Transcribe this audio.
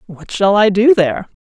What shall I do there?